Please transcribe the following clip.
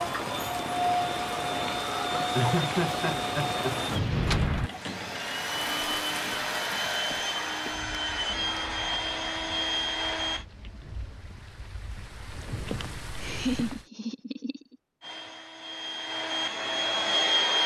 (no speech)